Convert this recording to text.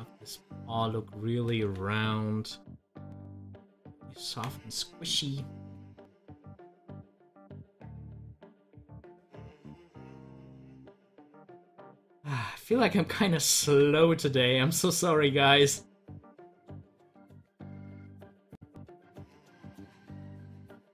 This paw look really round, soft and squishy. I feel like I'm kind of slow today. I'm so sorry, guys.